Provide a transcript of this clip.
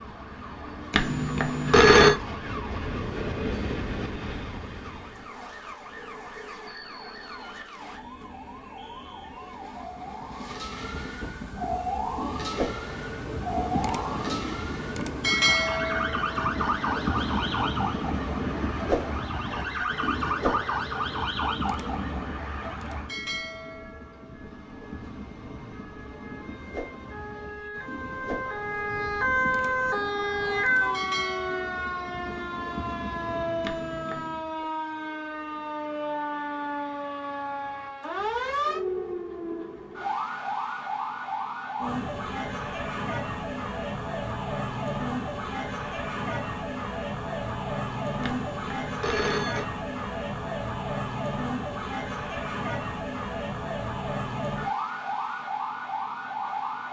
(no speech)